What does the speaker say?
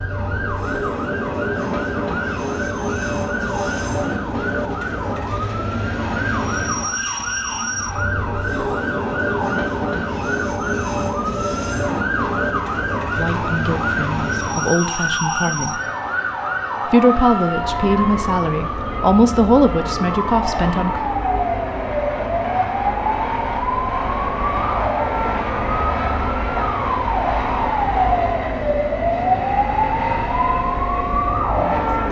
White and gilt frames of old-fashioned carving. Fyodor Pavlovitch paid him a salary, almost the whole of which Smerdyakov spent on